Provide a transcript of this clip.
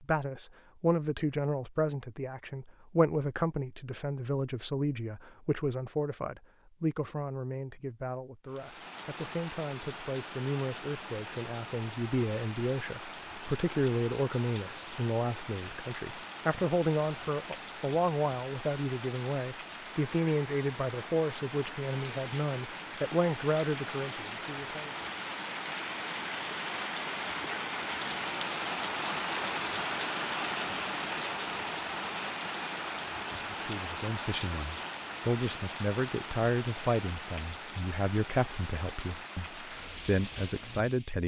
Battus, one of the 2 generals present at the action, went with a company to defend the village of Solegia, which was unfortified. Lycophron remained to give battle with the rest. At the same time took place the numerous earthquakes in Athens, Euboea, and Boeotia, particularly at Orchomenus, in the last-named country. After holding on for a long while without either giving way, the Athenians, aided by their horse, of which the enemy had none, at length routed the Corinthians, who retired. True with his own fishing line. Soldiers must never get tired of fighting, son, and you have your captain to help you. Then, as excited Teddy